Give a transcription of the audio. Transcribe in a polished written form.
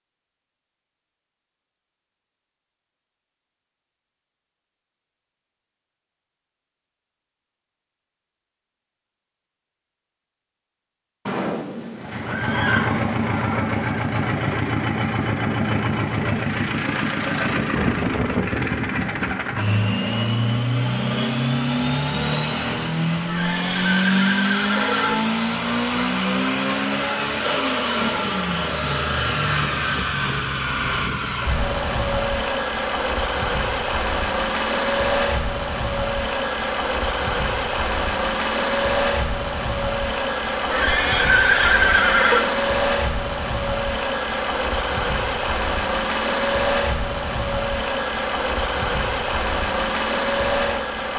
(no speech)